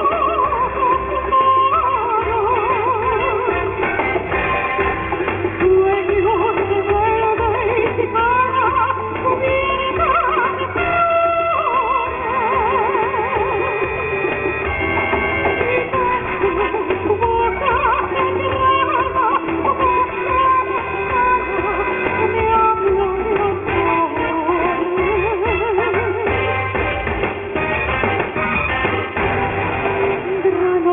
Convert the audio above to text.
(no speech)